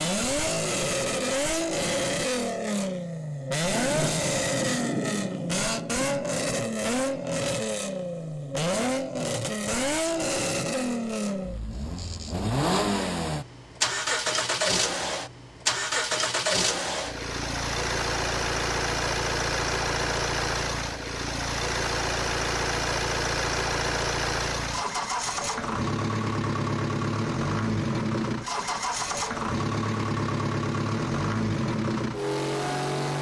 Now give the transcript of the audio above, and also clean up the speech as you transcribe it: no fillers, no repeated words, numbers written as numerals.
(no speech)